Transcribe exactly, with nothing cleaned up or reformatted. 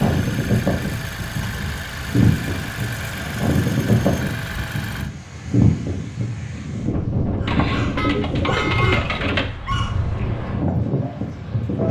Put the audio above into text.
(no speech)